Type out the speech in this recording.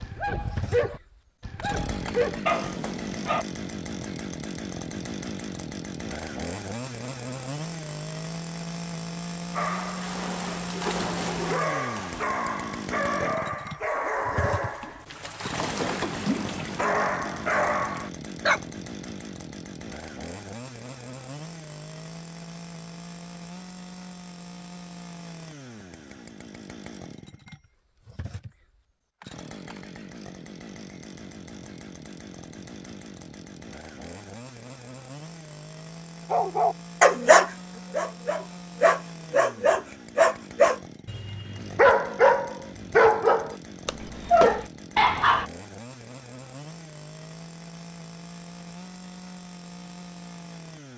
(no speech)